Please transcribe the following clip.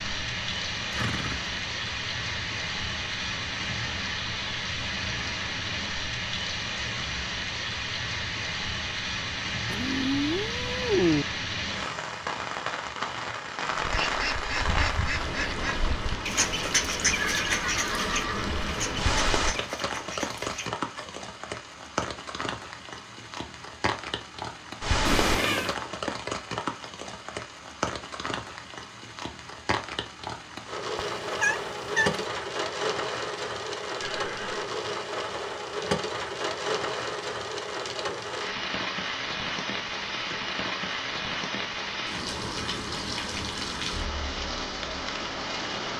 (no speech)